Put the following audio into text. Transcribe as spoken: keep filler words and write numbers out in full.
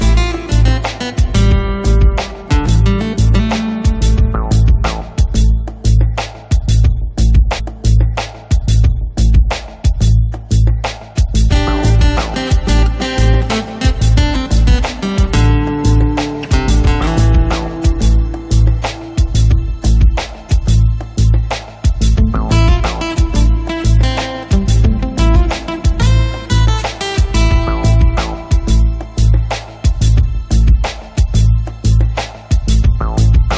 (no speech)